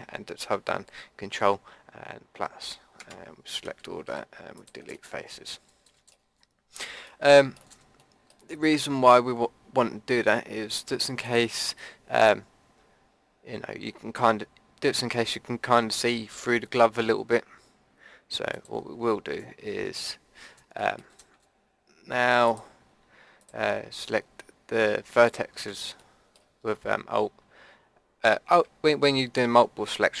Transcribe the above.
and let's hold down Control and plus. Select order and we delete faces. The reason why we want to do that is just in case you know, you can kind of see through the glove a little bit. So what we will do is now select the vertexes with Alt. When you're doing multiple selections,